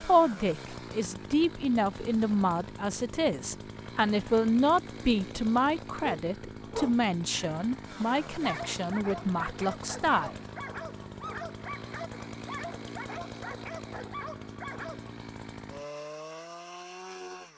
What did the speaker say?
poor Dick is deep enough in the mud as it is, and it will not be to my credit to mention my connection with Matlock Styles.